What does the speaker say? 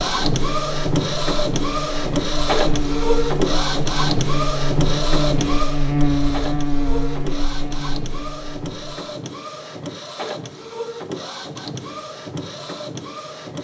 (no speech)